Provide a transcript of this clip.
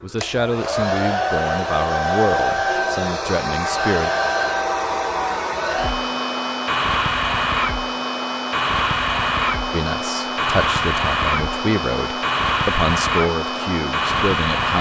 was a shadow that seemed reborn of our own world, some threatening spirit. Between us touched the top on which we rode, upon score of cubes, building it high